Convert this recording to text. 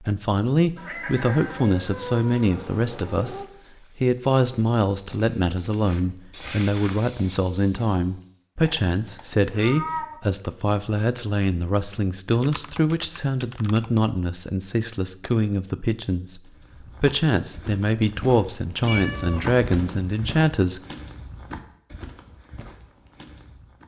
And finally, with the hopefulness of so many of the rest of us, he advised Miles to let matters alone, and they would right themselves in time. "Perchance," said he, as the 5 lads lay in the rustling stillness through which sounded the monotonous and ceaseless cooing of the pigeons, "perchance there may be dwarfs and giants and dragons and enchanters